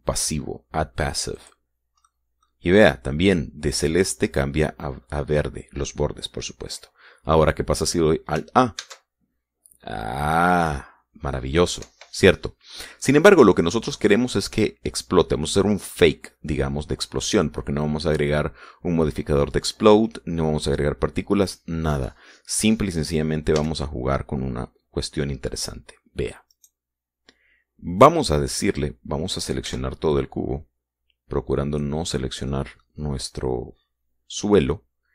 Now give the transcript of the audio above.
pasivo, add passive. Y vea, también de celeste cambia a verde, los bordes, por supuesto. Ahora, ¿qué pasa si doy Alt A? Ah, maravilloso, ¿cierto? Sin embargo, lo que nosotros queremos es que explote. Vamos a hacer un fake, digamos, de explosión, porque no vamos a agregar un modificador de explode, no vamos a agregar partículas, nada. Simple y sencillamente vamos a jugar con una cuestión interesante. Vea. Vamos a decirle, vamos a seleccionar todo el cubo, procurando no seleccionar nuestro suelo,